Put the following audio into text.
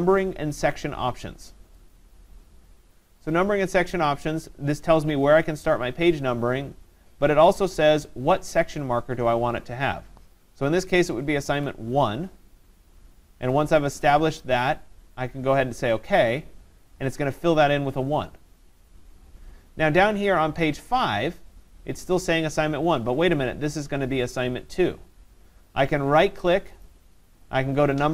numbering and section options. So numbering and section options, this tells me where I can start my page numbering, but it also says what section marker do I want it to have. So in this case, it would be assignment 1. And once I've established that, I can go ahead and say OK, and it's going to fill that in with a 1. Now down here on page 5, it's still saying assignment 1, but wait a minute, this is going to be assignment 2. I can right-click, I can go to number